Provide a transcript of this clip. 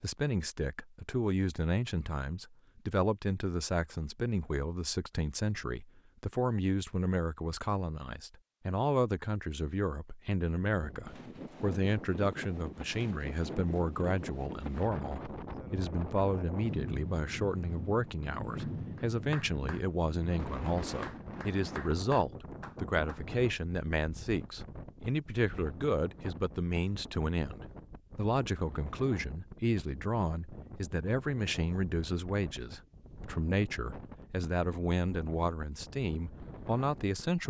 The spinning stick, a tool used in ancient times, developed into the Saxon spinning wheel of the 16th century, the form used when America was colonized. In all other countries of Europe and in America, where the introduction of machinery has been more gradual and normal, it has been followed immediately by a shortening of working hours, as eventually it was in England also. It is the result, the gratification that man seeks. Any particular good is but the means to an end. The logical conclusion, easily drawn, is that every machine reduces wages from nature, as that of wind and water and steam, while not the essential